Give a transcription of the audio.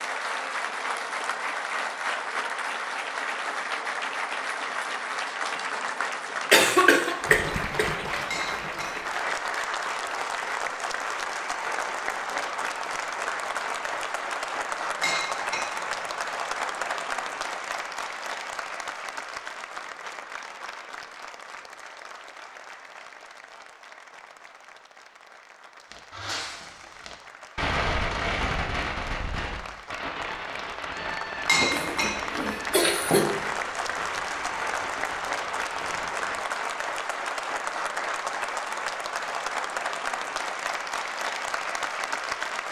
(no speech)